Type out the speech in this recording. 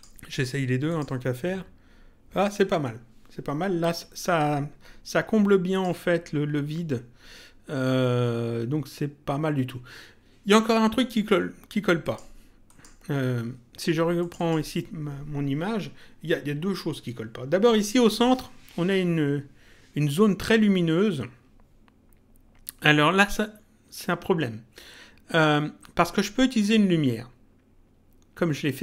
J'essaye les deux en tant qu'à faire. Ah, c'est pas mal. C'est pas mal. Là, ça comble bien, en fait, le vide. Donc, c'est pas mal du tout. Il y a encore un truc qui colle pas. Si je reprends ici mon image, il y a deux choses qui collent pas. D'abord, ici, au centre, on a une zone très lumineuse. Alors là, c'est un problème. Parce que je peux utiliser une lumière. Comme je l'ai fait